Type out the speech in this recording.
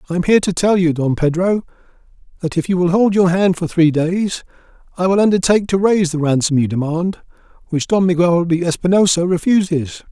I'm here to tell you, Don Pedro, that if you will hold your hand for 3 days, I will undertake to raise the ransom you demand, which Don Miguel de Espinosa refuses.